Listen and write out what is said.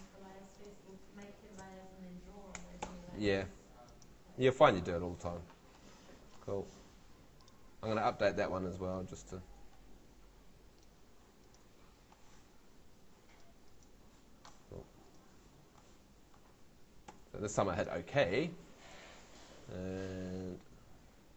Yeah. You'll find you do it all the time. Cool. I'm going to update that one as well, just to... Cool. So this time I hit OK. And